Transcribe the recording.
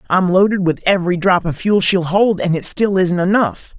I'm loaded with every drop of fuel she'll hold, and it still isn't enough.